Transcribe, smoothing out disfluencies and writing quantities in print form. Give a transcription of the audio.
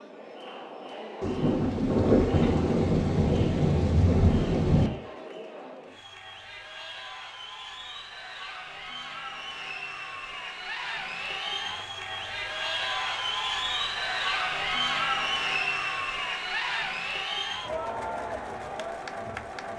(no speech)